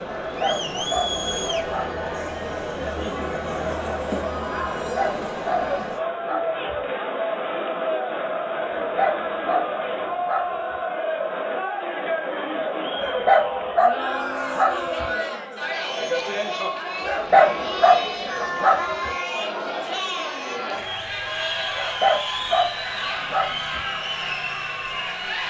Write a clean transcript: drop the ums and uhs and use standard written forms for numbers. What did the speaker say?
(no speech)